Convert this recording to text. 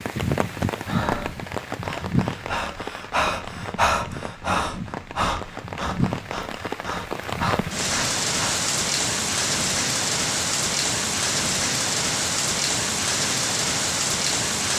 (no speech)